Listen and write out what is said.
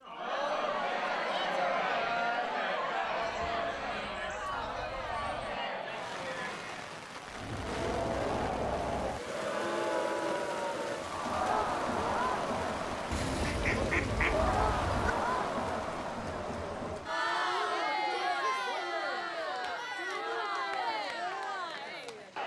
(no speech)